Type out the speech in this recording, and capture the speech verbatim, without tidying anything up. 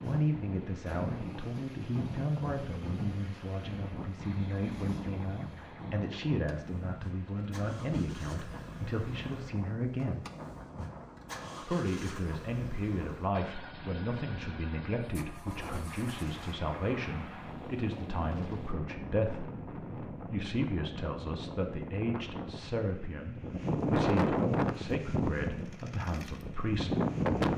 One evening at this hour, he told me that he had found Martha leaving his lodging on the preceding night when he came out, and that she had asked him not to leave London on any account until he should have seen her again. Surely, if there is any period of life when nothing should be neglected which conduces to salvation, it is the time of approaching death. Eusebius tells us that the aged Serapion received only the sacred bread at the hands of the priest.